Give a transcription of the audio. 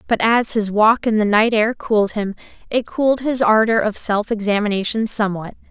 But as his walk in the night air cooled him, it cooled his ardor of self-examination somewhat.